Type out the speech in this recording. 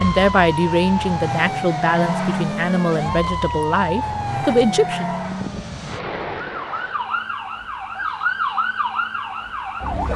and thereby deranging the natural balance between animal and vegetable life, the Egyptian.